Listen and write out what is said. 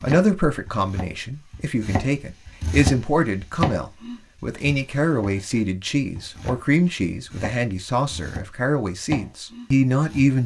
Another perfect combination, if you can take it, is imported Kummel with any caraway seeded cheese or cream cheese with a handy saucer of caraway seeds. Not even